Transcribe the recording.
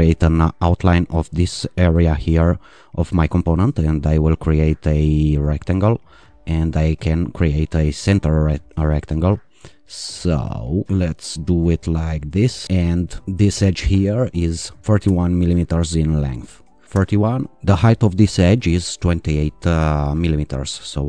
create an outline of this area here of my component, and I will create a rectangle, and I can create a center rectangle. So let's do it like this, and this edge here is 31 millimeters in length. 31. The height of this edge is 28 millimeters, so